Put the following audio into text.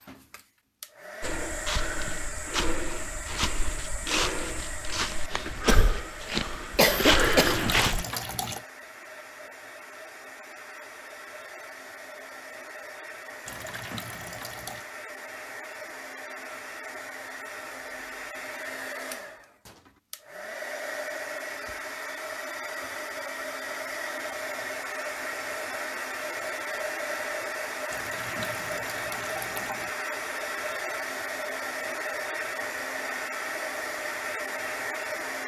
(no speech)